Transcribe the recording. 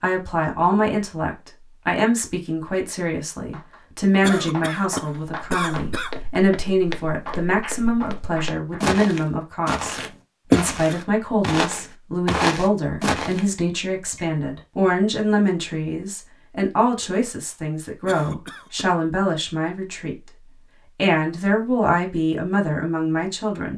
I apply all my intellect, I am speaking quite seriously, to managing my household with economy and obtaining for it the maximum of pleasure with the minimum of cost. In spite of my coldness, Louis grew bolder, and his nature expanded. Orange and lemon trees, and all choicest things that grow, shall embellish my retreat, and there will I be a mother among my children.